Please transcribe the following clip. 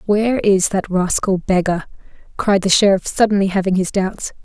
"Where is that rascal beggar?" cried the sheriff, suddenly having his doubts.